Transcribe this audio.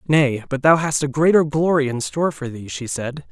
"Nay, but thou hast a greater glory in store for thee," she said.